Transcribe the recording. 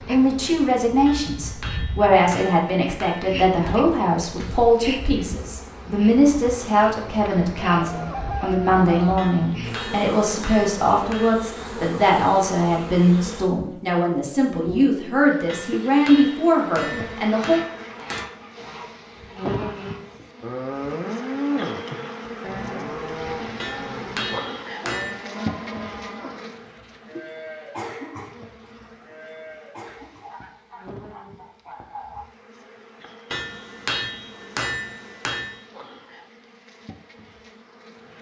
only 2 resignations, whereas it had been expected that the whole House would fall to pieces. The ministers held a cabinet council on the Monday morning, and it was supposed afterwards that also had been stormed. Now when the simple youth heard this, he ran before her, and the whole